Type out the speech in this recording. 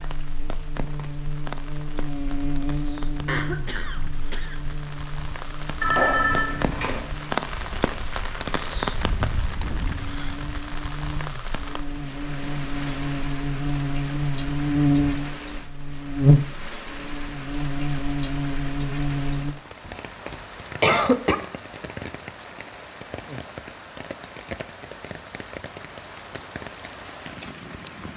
(no speech)